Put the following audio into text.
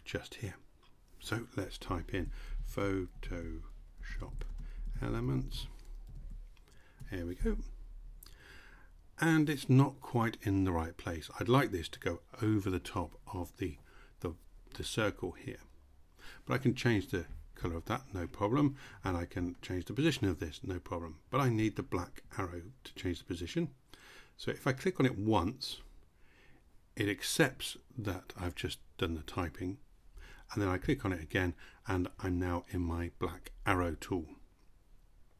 just here. So let's type in Photoshop Elements. There we go. And it's not quite in the right place. I'd like this to go over the top of the circle here. But I can change the colour of that, no problem. And I can change the position of this, no problem. But I need the black arrow to change the position. So if I click on it once, it accepts that I've just done the typing. And then I click on it again and I'm now in my black arrow tool.